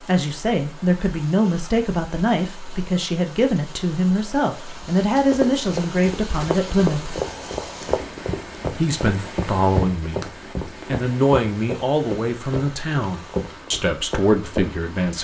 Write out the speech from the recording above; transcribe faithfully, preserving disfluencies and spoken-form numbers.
As you say, there could be no mistake about the knife, because she had given it to him herself, and it had his initials engraved upon it at Plymouth. He's been following me and annoying me all the way from the town. Steps toward the figure advancing.